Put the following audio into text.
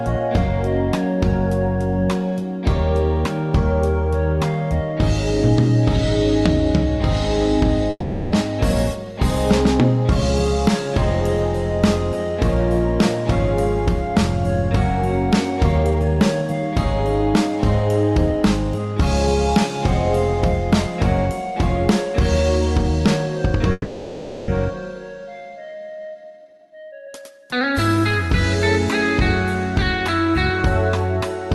(no speech)